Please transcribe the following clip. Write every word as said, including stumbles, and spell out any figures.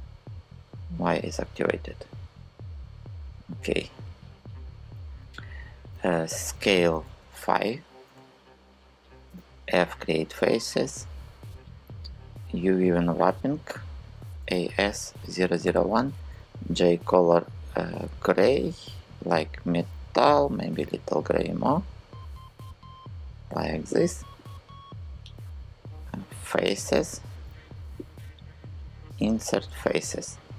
Why is activated? Okay. Uh, scale five. F create faces. U V overlapping. A S zero zero one. J color uh, gray, like metal, maybe little gray more. Like this. Faces. Insert faces.